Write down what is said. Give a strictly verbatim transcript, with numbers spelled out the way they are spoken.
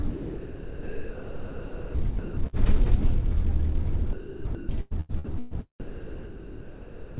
(no speech)